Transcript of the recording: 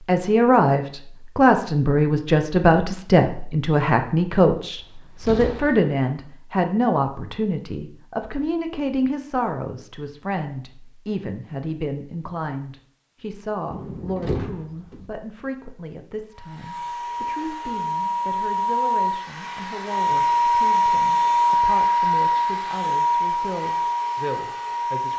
As he arrived, Glastonbury was just about to step into a hackney coach, so that Ferdinand had no opportunity of communicating his sorrows to his friend, even had he been inclined. He saw Lord Coombe but infrequently at this time, the truth being that her exhilaration and her war work pleased him, apart from which his others were filled.